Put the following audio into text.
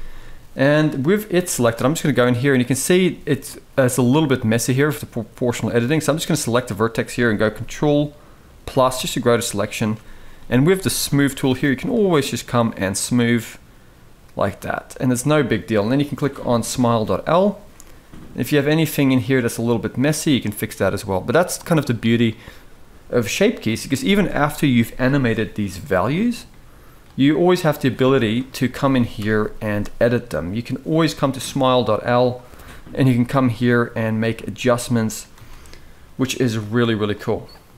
And with it selected, I'm just going to go in here and you can see it's a little bit messy here with the proportional editing. So I'm just going to select the vertex here and go Control plus just to grow the selection. And with the smooth tool here, you can always just come and smooth like that. And there's no big deal. And then you can click on smile.l. If you have anything in here that's a little bit messy, you can fix that as well. But that's kind of the beauty of shape keys, because even after you've animated these values, you always have the ability to come in here and edit them. You can always come to smile.l and you can come here and make adjustments, which is really, really cool.